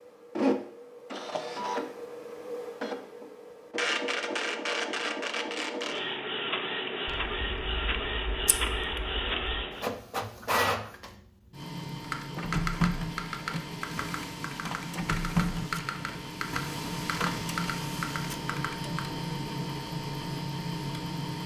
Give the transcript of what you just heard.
(no speech)